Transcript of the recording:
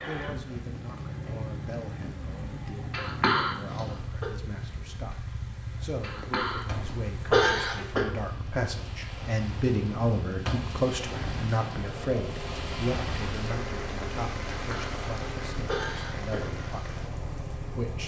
There was with a knock or a bell handle on the deal table near Oliver, his master stopped. So, groping his way cautiously through a dark passage, and bidding Oliver keep close to him and not be afraid, the undertaker mounted to the top of the first flight of stairs and leveled a pocket, which,